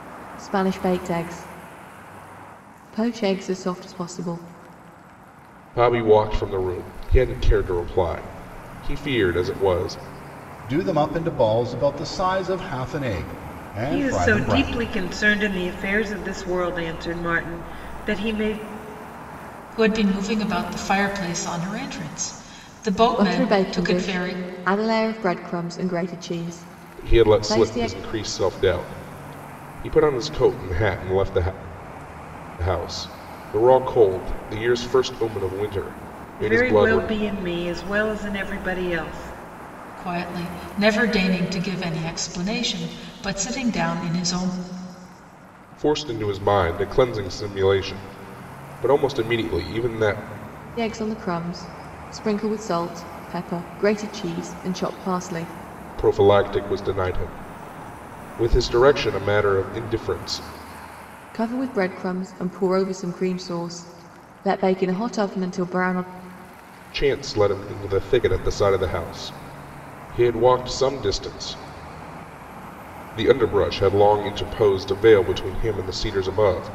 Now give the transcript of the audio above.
Spanish baked eggs. Poach eggs as soft as possible. Bobby walked from the room. He hadn't cared to reply. He feared, as it was. Do them up into balls about the size of half an egg, and he is so deeply concerned in the affairs of this world, answered Martin, that he made... who had been moving about the fireplace on her entrance. The boatman took it very... Add a layer of breadcrumbs and grated cheese. He had let slip his increased self-doubt. He put on his coat and hat and left the house. The raw cold, the year's first omen of winter, made his blood... Very well be in me as well as in everybody else. Quietly, never deigning to give any explanation, but sitting down in his own... Forced into his mind a cleansing simulation. But almost immediately, even that... The eggs on the crumbs, sprinkle with salt, pepper, grated cheese, and chopped parsley. Prophylactic was denied him. With his direction a matter of indifference. Cover with breadcrumbs and pour over some cream sauce. Let bake in a hot oven until brown. Chance led him into the thicket at the side of the house. He had walked some distance. The underbrush had long interposed a veil between him and the cedars above.